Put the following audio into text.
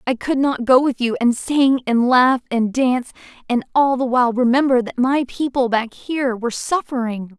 I could not go with you and sing and laugh and dance and all the while remember that my people back here were suffering.